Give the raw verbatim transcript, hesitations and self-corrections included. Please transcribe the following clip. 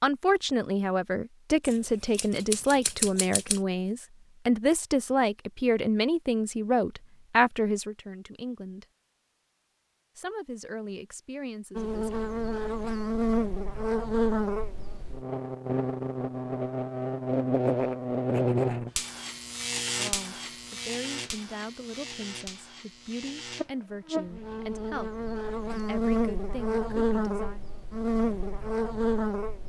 Unfortunately, however, Dickens had taken a dislike to American ways, and this dislike appeared in many things he wrote after his return to England. Some of his early experiences of this the fairies endowed the little princess with beauty and virtue and health and every good thing that could be desired.